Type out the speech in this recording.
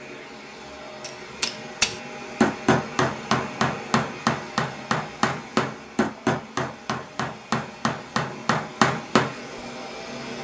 (no speech)